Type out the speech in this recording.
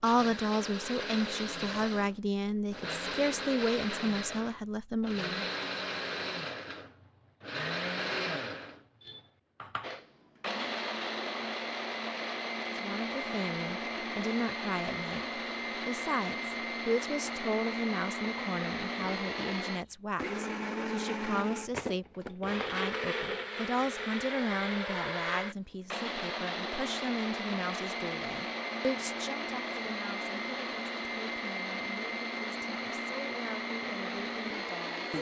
All the dolls were so anxious to hug Raggedy Ann they could scarcely wait until Marcella had left them alone. One of the family and did not cry at night. Besides, Beatrice told of the mouse in the corner and how it had eaten Jeanette's wax, so she promised to sleep with one eye open. The dolls hunted around and brought rags and pieces of paper and pushed them into the mouse's doorway. Boots jumped after the mouse and hit against the toy piano and moved the keys tinkle so loudly it awakened the dolls.